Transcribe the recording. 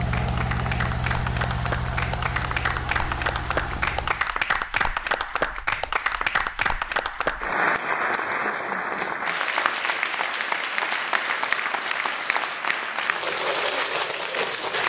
(no speech)